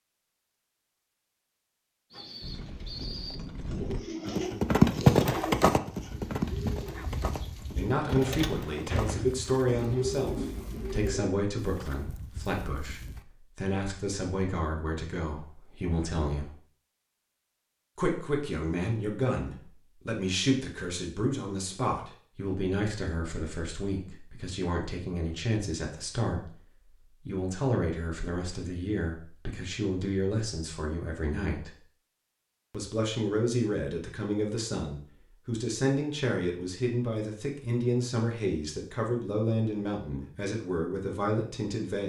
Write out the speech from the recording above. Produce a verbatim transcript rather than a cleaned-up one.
And not infrequently tells a good story on himself. Take subway to Brooklyn, Flatbush. Then ask the subway guard where to go. He will tell you. Quick, quick, young man, your gun. Let me shoot the cursed brute on the spot. You will be nice to her for the first week, because you aren't taking any chances at the start. You will tolerate her for the rest of the year, because she will do your lessons for you every night. Was blushing rosy red at the coming of the sun, whose descending chariot was hidden by the thick Indian summer haze that covered lowland and mountain, as it were, with a violet-tinted veil.